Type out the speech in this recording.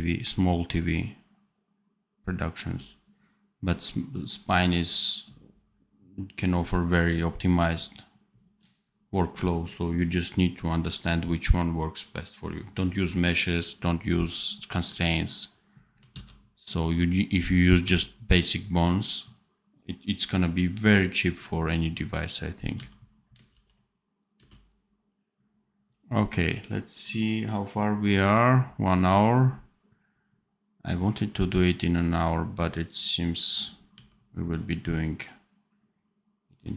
small TV productions, but Spine can offer very optimized workflow, so you just need to understand which one works best for you. Don't use meshes, don't use constraints. So if you use just basic bones, it's gonna be very cheap for any device, I think. Okay, let's see how far we are. 1 hour. I wanted to do it in an hour, but it seems we will be doing